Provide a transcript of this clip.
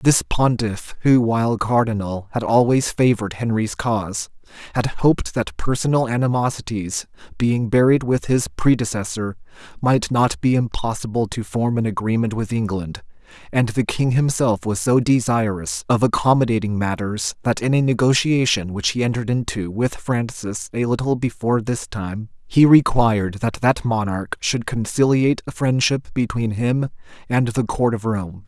This pontiff, who, while cardinal, had always favored Henry's cause, had hoped that personal animosities, being buried with his predecessor, might not be impossible to form an agreement with England, and the king himself was so desirous of accommodating matters that in a negotiation which he entered into with Francis a little before this time, he required that that monarch should conciliate a friendship between him and the court of Rome.